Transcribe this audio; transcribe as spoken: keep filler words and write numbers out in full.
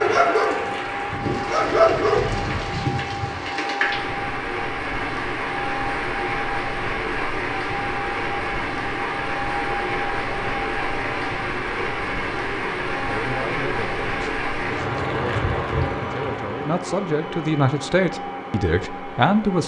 Not subject to the United States edict and was